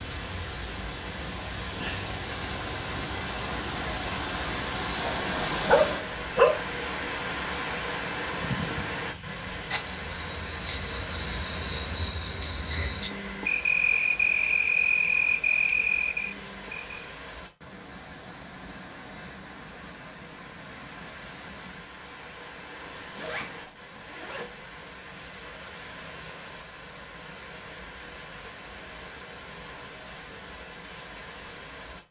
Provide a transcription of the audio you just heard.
(no speech)